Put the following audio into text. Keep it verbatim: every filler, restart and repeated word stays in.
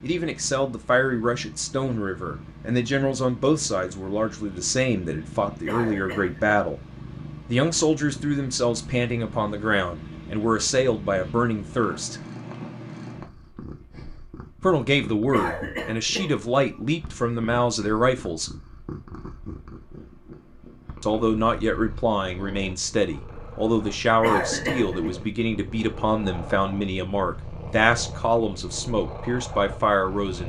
It even excelled the fiery rush at Stone River, and the generals on both sides were largely the same that had fought the earlier great battle. The young soldiers threw themselves panting upon the ground, and were assailed by a burning thirst. Colonel gave the word, and a sheet of light leaped from the mouths of their rifles, although not yet replying, remained steady, although the shower of steel that was beginning to beat upon them found many a mark. Vast columns of smoke, pierced by fire, rose in